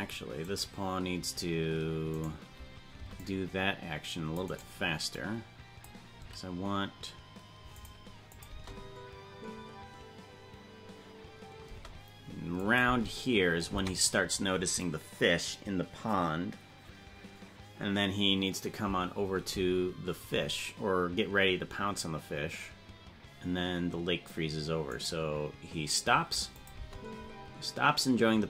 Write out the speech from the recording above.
Actually, this pawn needs to do that action a little bit faster. Because I want... around here is when he starts noticing the fish in the pond. And then he needs to come on over to the fish, or get ready to pounce on the fish. And then the lake freezes over. So he stops enjoying the